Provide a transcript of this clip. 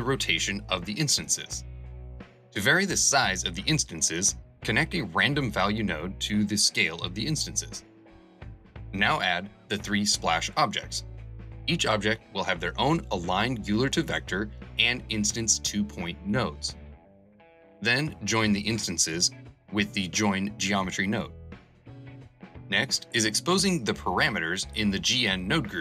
the rotation of the instances. To vary the size of the instances, connect a random value node to the scale of the instances. Now add the 3 splash objects. Each object will have their own aligned Euler to vector and instance 2-point nodes. Then join the instances with the join geometry node. Next is exposing the parameters in the GN node group.